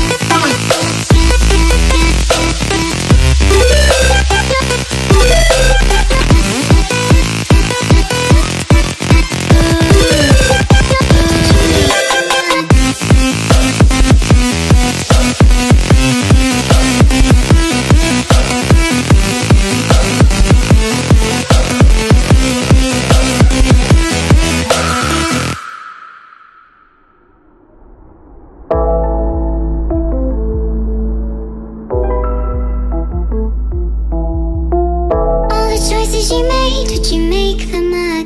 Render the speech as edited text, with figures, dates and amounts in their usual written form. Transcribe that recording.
Choices you made, did you make them